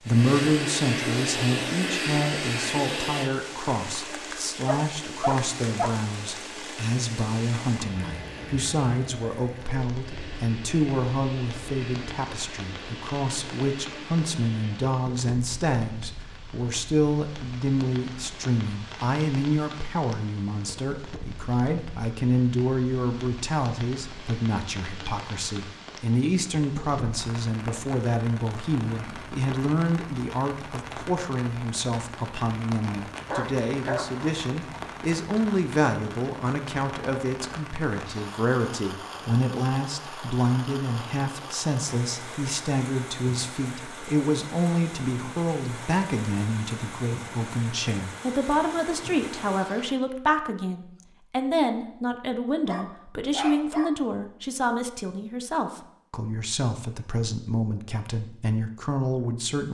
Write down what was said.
The murdered sentries had each had a saltire cross slashed across their brows as by a hunting knife, whose sides were oak-paneled, and 2 were hung with faded tapestry, across which huntsmen and dogs and stags were still dimly streaming. "I am in your power, you monster," he cried. "I can endure your brutalities, but not your hypocrisy." In the eastern provinces, and before that in Bohemia, he had learned the art of quartering himself upon the enemy. Today, this edition is only valuable on account of its comparative rarity. When at last, blinded and half senseless, he staggered to his feet, it was only to be hurled back again into the great oaken chair. At the bottom of the street, however, she looked back again, and then, not at a window, but issuing from the door, she saw Miss Tilney herself. Yourself at the present moment, Captain, and your colonel would certainly